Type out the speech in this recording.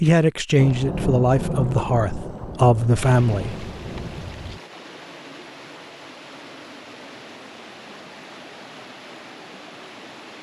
He had exchanged it for the life of the hearth, of the family.